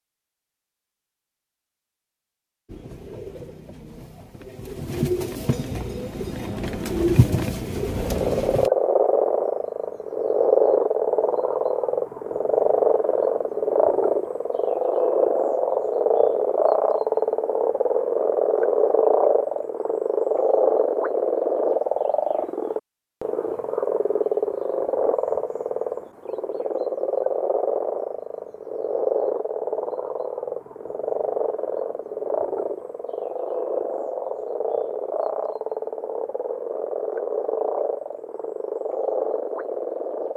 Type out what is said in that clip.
(no speech)